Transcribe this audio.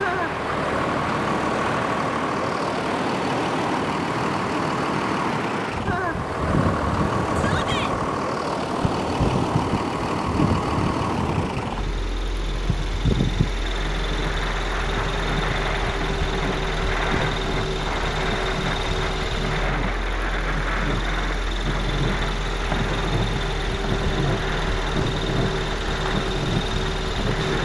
(no speech)